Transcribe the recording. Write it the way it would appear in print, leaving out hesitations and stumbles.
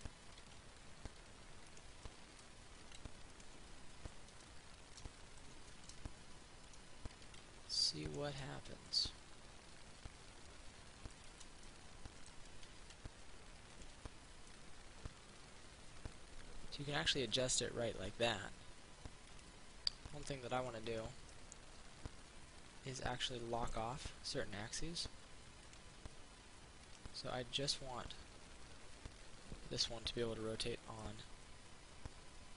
See what happens. So you can actually adjust it right like that. One thing that I want to do is actually lock off certain axes. So I just want this one to be able to rotate on